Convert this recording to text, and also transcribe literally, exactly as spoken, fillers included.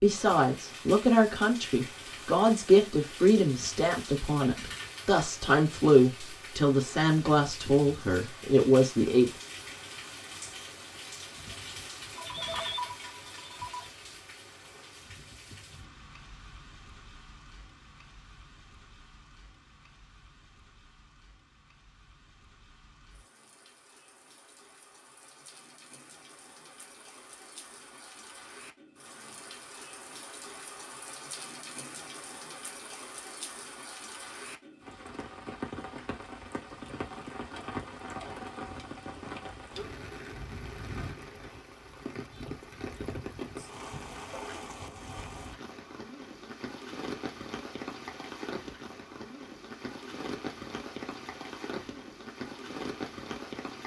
Besides, look at our country. God's gift of freedom stamped upon it. Thus time flew, till the sand glass told her it was the eighth.